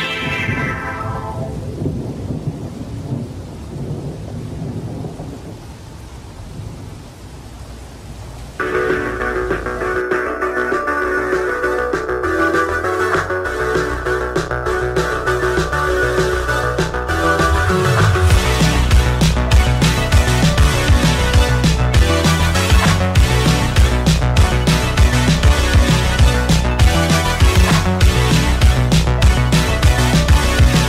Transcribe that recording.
(no speech)